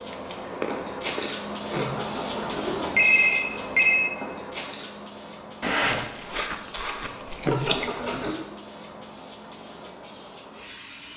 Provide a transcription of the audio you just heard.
(no speech)